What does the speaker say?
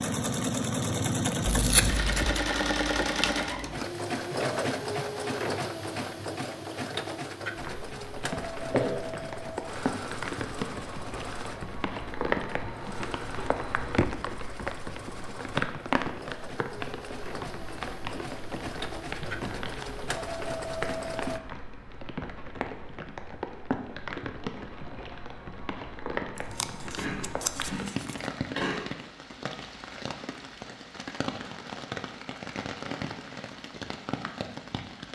(no speech)